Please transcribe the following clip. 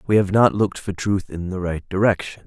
We have not looked for truth in the right direction.